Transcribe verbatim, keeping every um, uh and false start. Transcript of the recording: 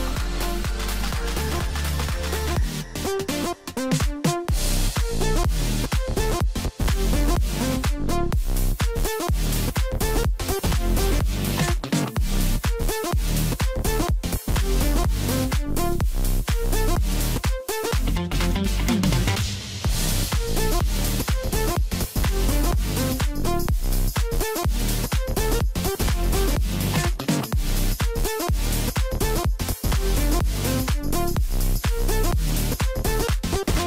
(no speech)